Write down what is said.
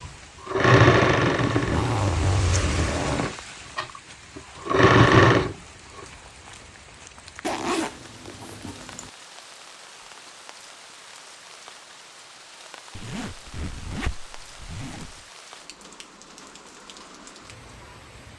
(no speech)